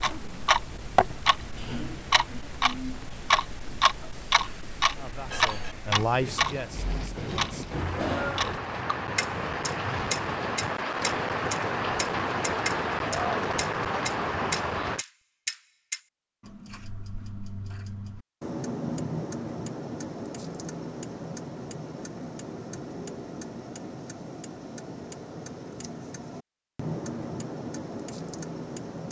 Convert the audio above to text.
Life's guest, Stefanski.